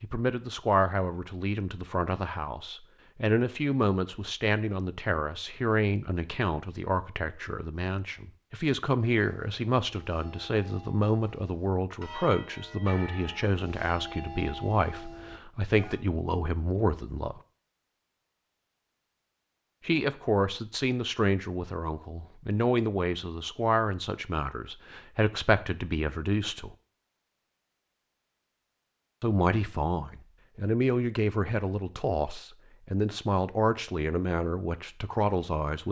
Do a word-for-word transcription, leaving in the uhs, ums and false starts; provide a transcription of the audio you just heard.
He permitted the Squire, however, to lead him to the front of the house, and in a few moments was standing on the terrace, hearing an account of the architecture of the mansion. If he has come here, as he must have done, to say that the moment of the world's reproach is the moment he has chosen to ask you to be his wife, I think that you will owe him more than love." She, of course, had seen the stranger with her uncle, and knowing the ways of the Squire in such matters, had expected to be introduced to him. "So mighty fine," and Amelia gave her head a little toss, and then smiled archly in a manner which, to Cradell's eyes,